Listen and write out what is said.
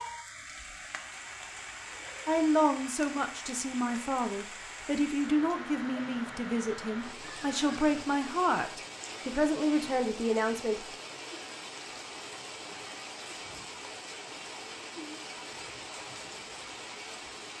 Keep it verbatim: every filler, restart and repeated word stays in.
I long so much to see my father that if you do not give me leave to visit him, I shall break my heart. He presently returned with the announcement,